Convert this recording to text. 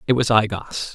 It was IGOS.